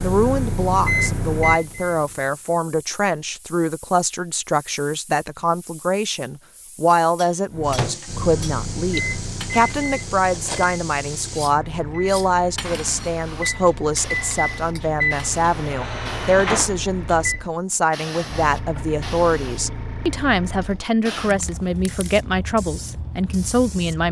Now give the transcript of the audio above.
The ruined blocks of the wide thoroughfare formed a trench through the clustered structures that the conflagration, wild as it was, could not leap. Captain McBride's dynamiting squad had realized that a stand was hopeless except on Van Ness Avenue, their decision thus coinciding with that of the authorities. Many times have her tender caresses made me forget my troubles and consoled me in my